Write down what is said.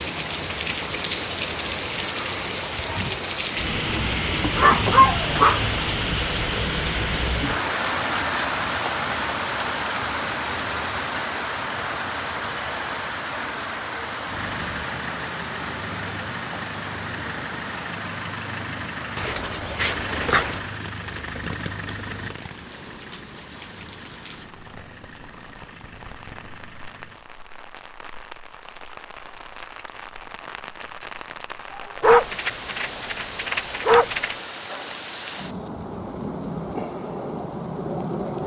(no speech)